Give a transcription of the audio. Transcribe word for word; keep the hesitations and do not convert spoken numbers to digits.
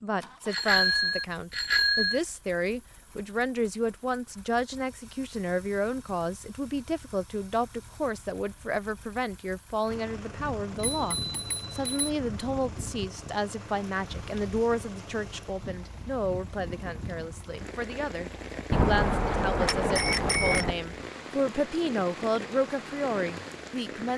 But, said Franz the Count, with this theory, which renders you at once judge and executioner of your own cause, it would be difficult to adopt a course that would forever prevent your falling under the power of the law. Suddenly the tumult ceased, as if by magic, and the doors of the church opened. No, replied the Count carelessly. For the other. He glanced at the tablets as if to recall the name. For Peppino, called Roccapriori. We commenced